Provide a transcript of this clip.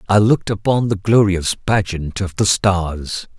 I looked upon the glorious pageant of the stars.